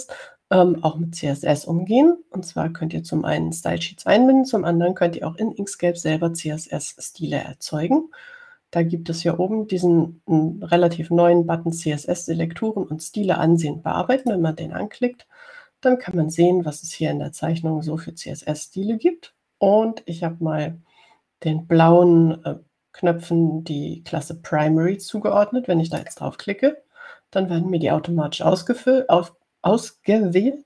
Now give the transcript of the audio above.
auch mit CSS umgehen. Und zwar könnt ihr zum einen Stylesheets einbinden, zum anderen könnt ihr auch in Inkscape selber CSS-Stile erzeugen. Da gibt es hier oben diesen relativ neuen Button CSS-Selekturen und Stile ansehen, bearbeiten. Wenn man den anklickt, dann kann man sehen, was es hier in der Zeichnung so für CSS-Stile gibt. Und ich habe mal den blauen Knöpfen die Klasse Primary zugeordnet. Wenn ich da jetzt draufklicke, dann werden mir die automatisch ausgewählt.